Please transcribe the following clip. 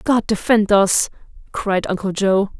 God defend us!" cried Uncle Joe.